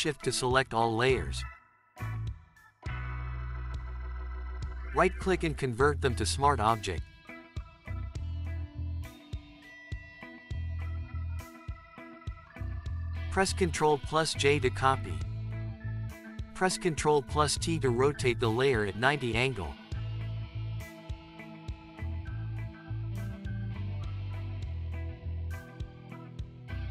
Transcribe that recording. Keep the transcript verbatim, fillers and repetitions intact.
Shift to select all layers. Right-click and convert them to Smart Object. Press Control plus J to copy. Press Control plus T to rotate the layer at ninety angle.